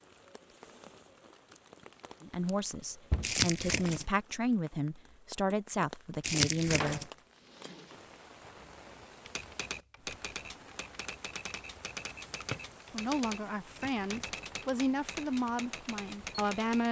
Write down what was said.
and horses, and taking his pack train with him, started south for the Canadian River. We're no longer our friends was enough for the mob mind. Alabama